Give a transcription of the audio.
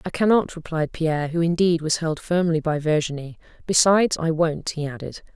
"I cannot," replied Pierre, who indeed was held firmly by Virginie. "Besides, I won't," he added.